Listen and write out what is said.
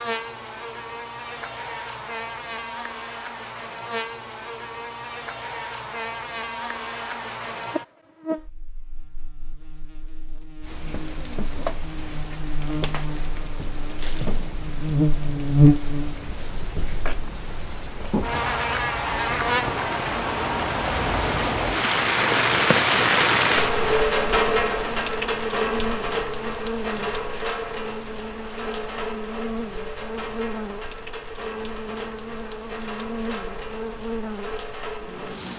(no speech)